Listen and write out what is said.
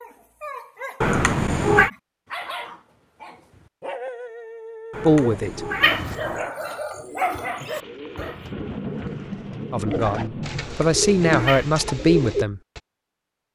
Ball with it. I've forgotten, but I see now how it must have been with them.